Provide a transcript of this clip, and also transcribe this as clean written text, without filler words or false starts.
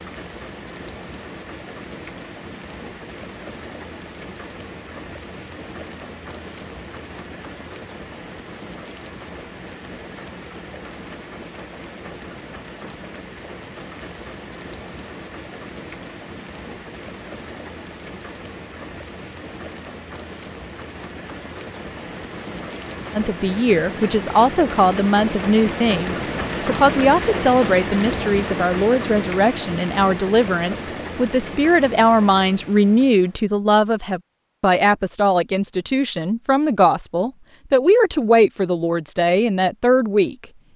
Month of the year, which is also called the month of new things, because we ought to celebrate the mysteries of our Lord's resurrection and our deliverance with the spirit of our minds renewed to the love of heaven by apostolic institution from the gospel, that we are to wait for the Lord's day in that third week,